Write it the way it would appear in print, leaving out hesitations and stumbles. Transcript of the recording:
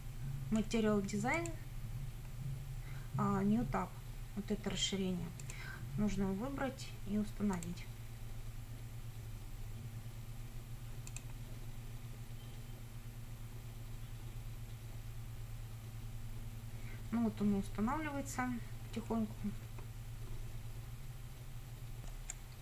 Material Design, New Tab. Вот это расширение. Нужно выбрать и установить. Ну вот он устанавливается потихоньку.